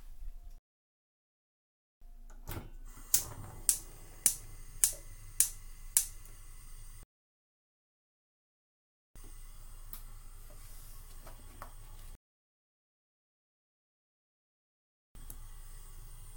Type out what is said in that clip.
(no speech)